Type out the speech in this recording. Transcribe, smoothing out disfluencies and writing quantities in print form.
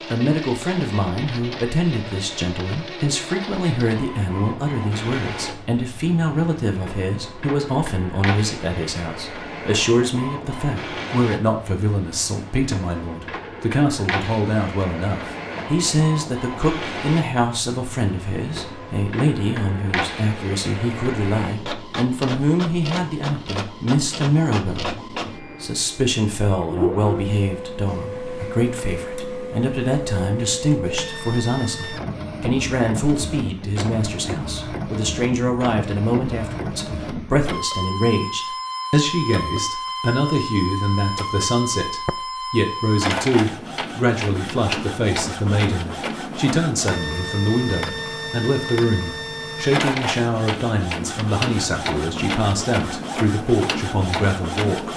A medical friend of mine who attended this gentleman has frequently heard the animal utter these words, and a female relative of his, who was often on a visit at his house, assures me of the fact. Were it not for villainous saltpeter, my lord, the castle would hold out well enough. He says that the cook in the house of a friend of his, a lady on whose accuracy he could rely, and from whom he had the anecdote, Mr. Mirabell. Suspicion fell on a well-behaved dog, a great favorite, and up to that time distinguished for his honesty. And each ran full speed to his master's house, where the stranger arrived in a moment afterwards, breathless and enraged. As she gazed, another hue than that of the sunset, yet rosy too, gradually flushed the face of the maiden. She turned suddenly from the window, and left the room, shaking a shower of diamonds from the honeysuckle as she passed out through the porch upon the gravel walk.